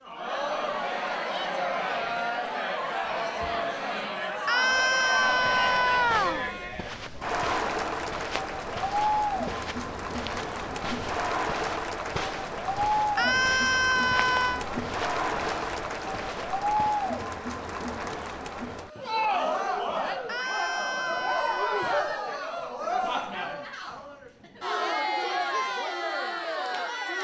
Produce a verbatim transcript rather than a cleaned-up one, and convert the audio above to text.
(no speech)